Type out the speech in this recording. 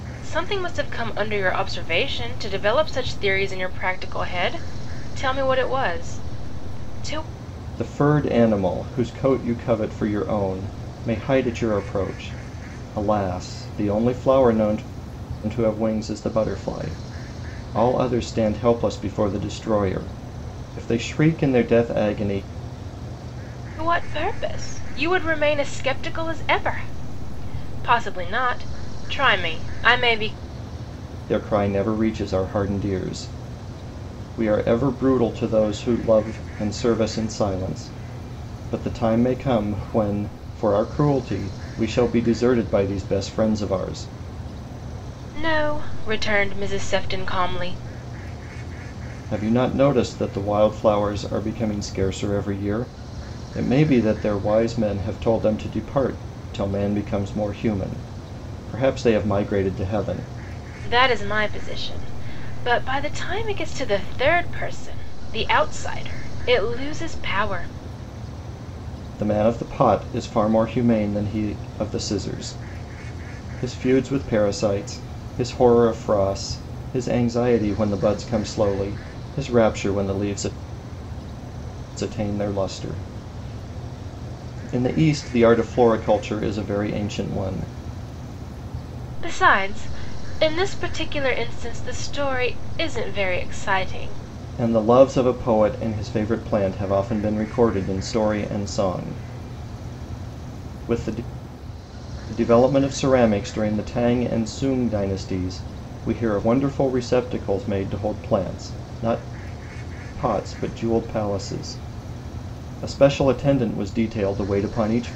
Something must have come under your observation to develop such theories in your practical head. Tell me what it was. The furred animal, whose coat you covet for your own, may hide at your approach. Alas, the only flower known to have wings is the butterfly. All others stand helpless before the destroyer. If they shriek in their death agony... For what purpose? You would remain as skeptical as ever. Possibly not. Try me. I may be... Their cry never reaches our hardened ears. We are ever brutal to those who love and serve us in silence. But the time may come when, for our cruelty, we shall be deserted by these best friends of ours. No, returned Mrs. Sefton calmly. Have you not noticed that the wildflowers are becoming scarcer every year? It may be that their wise men have told them to depart till man becomes more human. Perhaps they have migrated to heaven. That is my position. But by the time it gets to the third person, the outsider, it loses power. The man of the pot is far more humane than he of the scissors. His feuds with parasites, his horror of frosts, his anxiety when the buds come slowly, his rapture when the leaves attain their luster. In the East, the art of floriculture is a very ancient one. Besides, in this particular instance, the story isn't very exciting. And the loves of a poet and his favorite plant have often been recorded in story and song. With the development of ceramics during the Tang and Sung dynasties, we hear of wonderful receptacles made to hold plants, not pots but jeweled palaces. A special attendant was detailed to wait upon each